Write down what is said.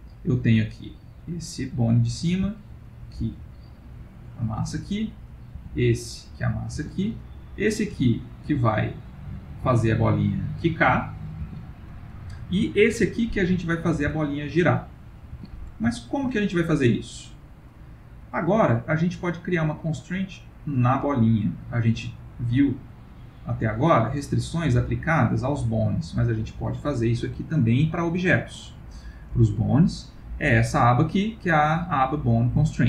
eu tenho aqui esse bone de cima, que amassa aqui, esse que amassa aqui, esse aqui que vai fazer a bolinha quicar, e esse aqui que a gente vai fazer a bolinha girar. Mas como que a gente vai fazer isso? Agora, a gente pode criar uma constraint na bolinha. A gente viu até agora restrições aplicadas aos bones, mas a gente pode fazer isso aqui também para objetos. Para os bones, é essa aba aqui, que é a aba Bone Constraint.